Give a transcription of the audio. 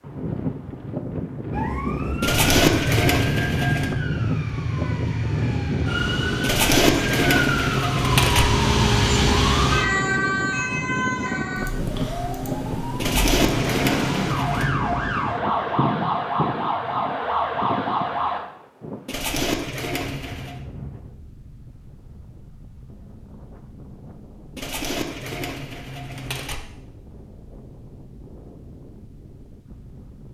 (no speech)